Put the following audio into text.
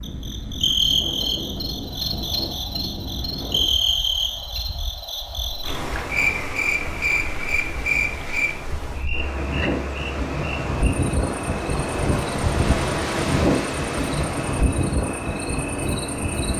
(no speech)